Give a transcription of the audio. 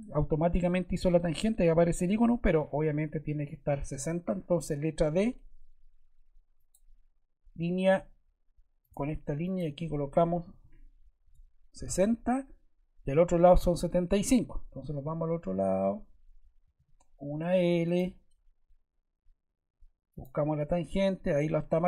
automáticamente hizo la tangente y aparece el icono, pero obviamente tiene que estar 60. Entonces letra D, línea, con esta línea aquí colocamos 60, del otro lado son 75. Entonces nos vamos al otro lado, una L, buscamos la tangente, ahí la está